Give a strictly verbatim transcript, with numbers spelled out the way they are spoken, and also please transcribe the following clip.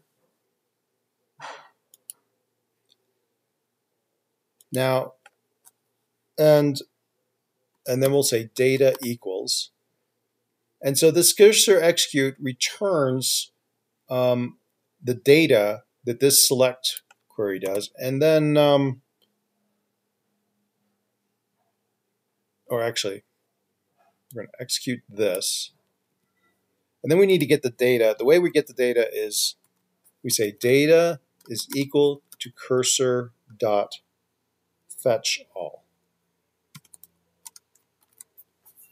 Now, and and then we'll say data equals. And so this cursor execute returns um, the data that this select query does. And then, um, or actually, we're going to execute this. And then we need to get the data. The way we get the data is we say data is equal to cursor dot fetch all.